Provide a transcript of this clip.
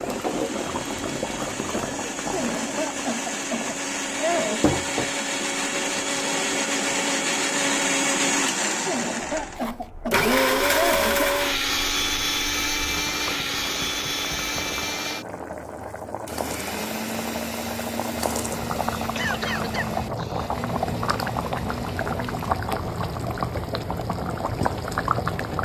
(no speech)